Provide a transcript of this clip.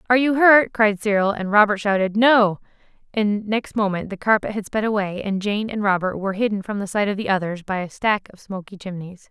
"Are you hurt?" cried Cyril, and Robert shouted, "No!" And next moment the carpet had sped away, and Jane and Robert were hidden from the sight of the others by a stack of smoky chimneys.